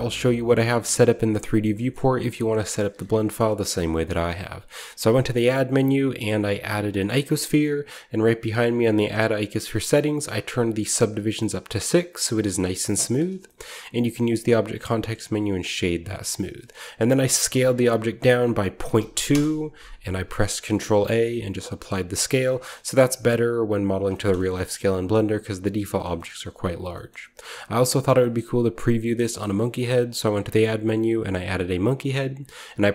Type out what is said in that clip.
I'll show you what I have set up in the 3D viewport if you want to set up the blend file the same way that I have. So I went to the add menu and I added an icosphere, and right behind me on the add icosphere settings, I turned the subdivisions up to 6 so it is nice and smooth. And you can use the object context menu and shade that smooth. And then I scaled the object down by 0.2 and I pressed Ctrl A and just applied the scale. So that's better when modeling to the real life scale in Blender because the default objects are quite large. I also thought it would be cool to preview this on a monkey head, so I went to the add menu and I added a monkey head, and I